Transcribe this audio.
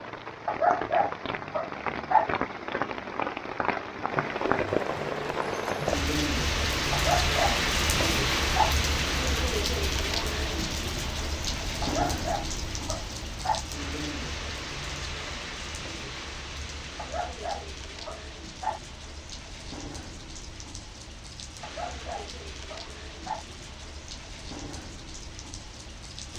(no speech)